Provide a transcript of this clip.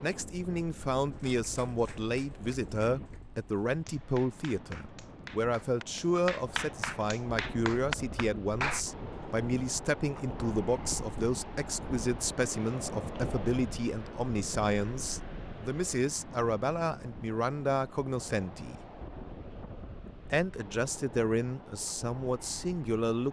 Next evening found me a somewhat late visitor at the Rantipole Theatre, where I felt sure of satisfying my curiosity at once by merely stepping into the box of those exquisite specimens of affability and omniscience, the Misses Arabella and Miranda Cognoscenti, and adjusted therein a somewhat singular